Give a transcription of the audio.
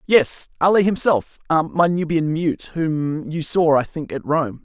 Yes, Ali himself, my Nubian mute, whom you saw, I think, at Rome.